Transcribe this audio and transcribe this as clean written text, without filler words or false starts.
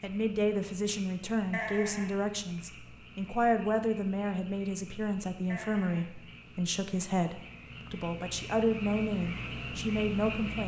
At midday the physician returned, gave some directions, inquired whether the mare had made his appearance at the infirmary, and shook his head. But she uttered no name, she made no complaint.